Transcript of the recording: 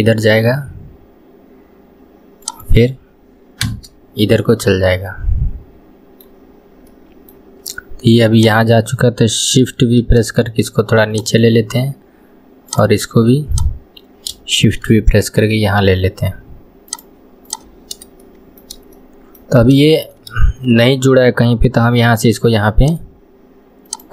इधर जाएगा, फिर इधर को चल जाएगा। ये अभी यहाँ जा चुका, तो शिफ्ट भी प्रेस करके इसको थोड़ा नीचे ले लेते हैं और इसको भी शिफ्ट भी प्रेस करके यहाँ ले लेते हैं। तो अभी ये नहीं जुड़ा है कहीं पे, तो हम यहाँ से इसको यहाँ पे